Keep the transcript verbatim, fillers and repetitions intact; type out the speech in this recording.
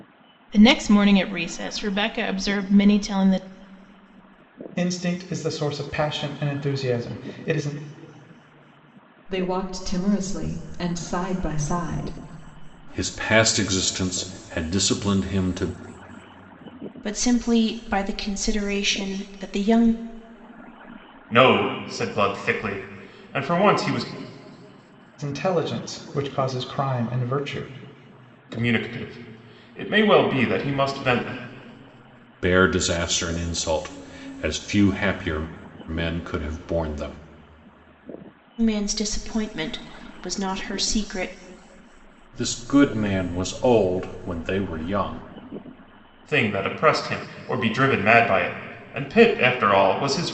The next morning at recess, Rebecca observed Minnie telling the instinct is the source of passion and enthusiasm. It isn't. They walked timorously and side by side. His past existence had disciplined him to, but simply by the consideration that the young. No, said Blood thickly, and for once he was. It's intelligence which causes crime and virtue. Communicative. It may well be that he must vent bear disaster and insult, as few happier men could have borne them. The man's disappointment was not her secret. This good man was old when they were young. Thing that oppressed him, or be driven mad by it. And Pitt, after all, was his